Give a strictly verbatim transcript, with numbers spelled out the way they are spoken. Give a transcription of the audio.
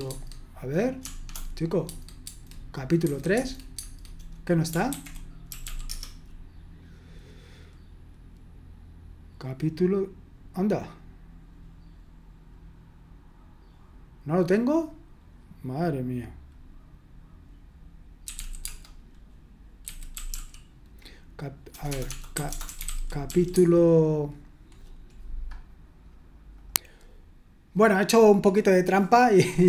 A ver, chico. Capítulo tres. ¿Qué no está? Capítulo... Anda. ¿No lo tengo? Madre mía. Cap... A ver, ca... capítulo... Bueno, he hecho un poquito de trampa y...